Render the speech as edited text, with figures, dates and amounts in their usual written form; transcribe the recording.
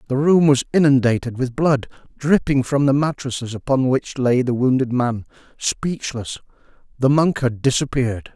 The room was inundated with blood, dripping from the mattresses upon which lay the wounded man. Speechless, the monk had disappeared.